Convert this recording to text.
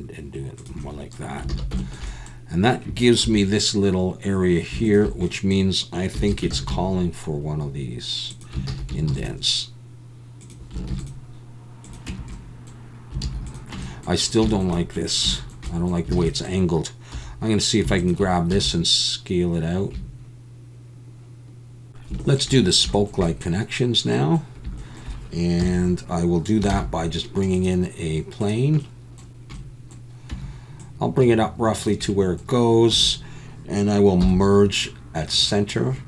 and do it more like that. And that gives me this little area here, which means I think it's calling for one of these indents. I still don't like this. I don't like the way it's angled. I'm going to see if I can grab this and scale it out. Let's do the spoke-like connections now. And I will do that by just bringing in a plane. I'll bring it up roughly to where it goes, and I will merge at center